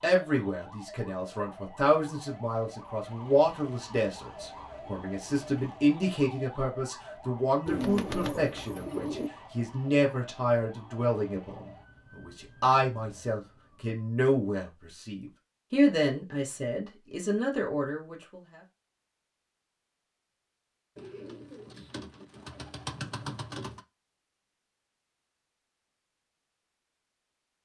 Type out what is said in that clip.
Everywhere these canals run for thousands of miles across waterless deserts, forming a system and indicating a purpose, the wonderful perfection of which he is never tired of dwelling upon, but which I myself can nowhere perceive. Here then, I said, is another order which will have...